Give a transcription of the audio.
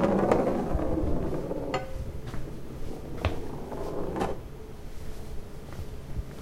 (no speech)